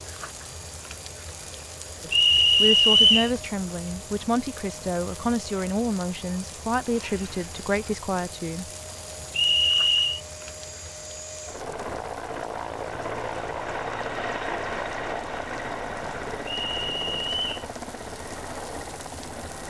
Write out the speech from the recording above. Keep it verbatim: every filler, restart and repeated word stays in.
With a sort of nervous trembling, which Monte Cristo, a connoisseur in all emotions, quietly attributed to great disquietude.